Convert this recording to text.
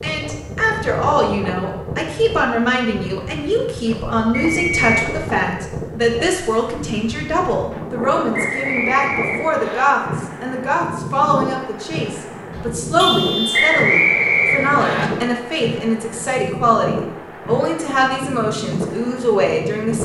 And after all, you know, I keep on reminding you, and you keep on losing touch with the fact that this world contains your double. The Romans giving back before the Goths, and the Goths following up the chase, but slowly and steadily, for knowledge and a faith in its exciting quality, only to have these emotions ooze away during the